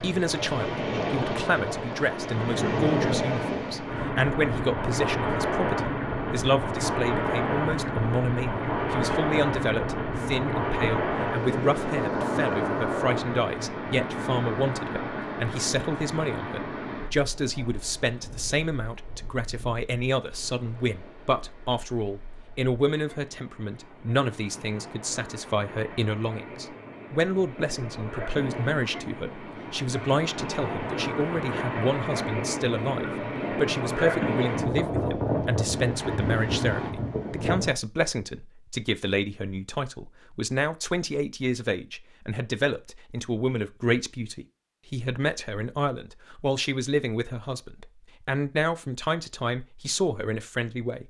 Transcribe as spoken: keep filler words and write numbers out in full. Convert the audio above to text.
Even as a child, he would clamour to be dressed in the most gorgeous uniforms, and when he got possession of his property, his love of display became almost a monomania. She was fully undeveloped, thin and pale, and with rough hair that fell over her frightened eyes, yet Farmer wanted her, and he settled his money on her, just as he would have spent the same amount to gratify any other sudden whim. But, after all, in a woman of her temperament, none of these things could satisfy her inner longings. When Lord Blessington proposed marriage to her, she was obliged to tell him that she already had one husband still alive, but she was perfectly willing to live with him and dispense with the marriage ceremony. The Countess of Blessington, to give the lady her new title, was now twenty-eight years of age and had developed into a woman of great beauty. He had met her in Ireland while she was living with her husband, and now from time to time he saw her in a friendly way.